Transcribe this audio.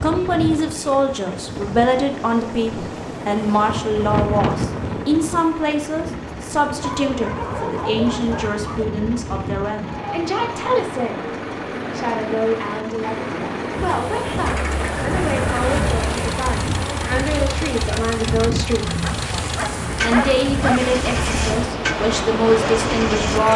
Companies of soldiers were billeted on the people, and martial law was, in some places, substituted for the ancient jurisprudence of their realm. And Jack Tennyson! Shouted Lily Allen delightedly. Well, wake up! Run away followed Jack to the garden, under the trees that line the village streets. And daily committed excesses, which the most distinguished